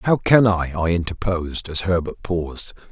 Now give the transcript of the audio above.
"How can I?" interposed as Herbert paused.